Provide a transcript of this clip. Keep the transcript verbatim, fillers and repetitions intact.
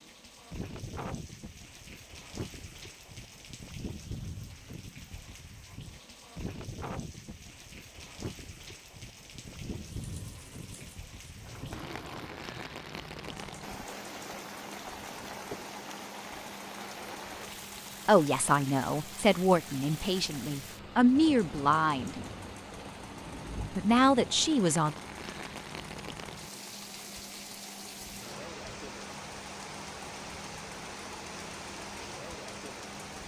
"Oh, yes, I know," said Wharton impatiently. "A mere blind." But now that she was on...